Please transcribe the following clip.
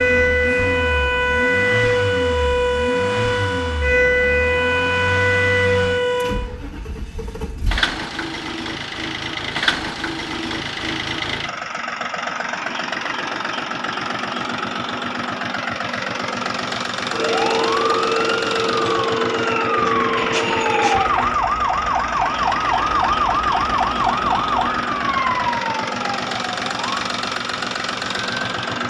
(no speech)